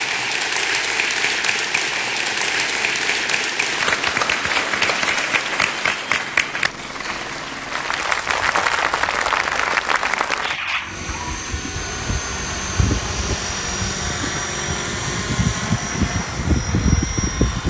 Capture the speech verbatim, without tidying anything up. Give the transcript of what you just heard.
(no speech)